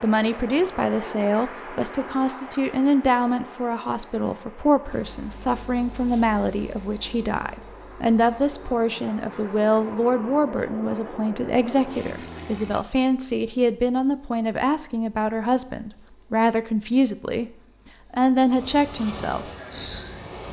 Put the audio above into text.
The money produced by the sale was to constitute an endowment for a hospital for poor persons suffering from the malady of which he died. And of this portion of the will Lord Warburton was appointed executor. Isabel fancied he had been on the point of asking about her husband, rather confusedly, and then had checked himself.